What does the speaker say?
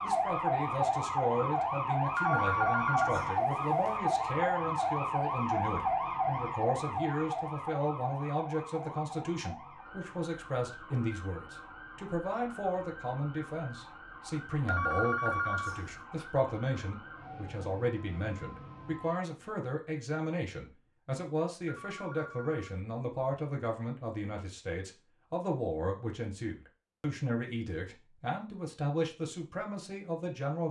This property, thus destroyed, had been accumulated and constructed with laborious care and skillful ingenuity, in the course of years to fulfill one of the objects of the Constitution, which was expressed in these words: to provide for the common defense. See Preamble of the Constitution. This proclamation, which has already been mentioned, requires a further examination, as it was the official declaration on the part of the government of the United States of the war which ensued, revolutionary edict, and to establish the supremacy of the general